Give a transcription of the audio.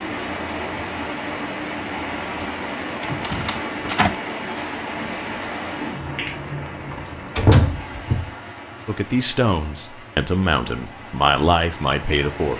Look at these stones. Phantom Mountain. My life might pay the forfeit.